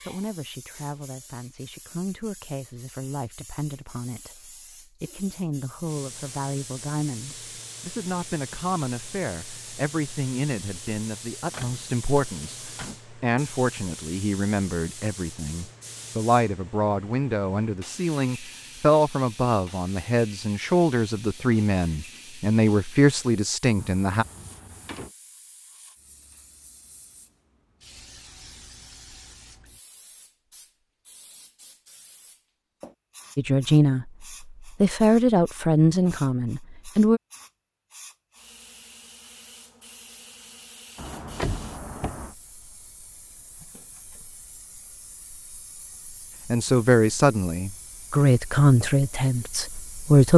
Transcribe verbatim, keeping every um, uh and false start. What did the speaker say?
But whenever she travelled at fancy, she clung to her case as if her life depended upon it. It contained the whole of her valuable diamond. This had not been a common affair. Everything in it had been of the utmost importance. And fortunately, he remembered everything. The light of a broad window under the ceiling fell from above on the heads and shoulders of the three men, and they were fiercely distinct in the house. Georgina. They ferreted out friends in common, and were and so very suddenly great country attempts were to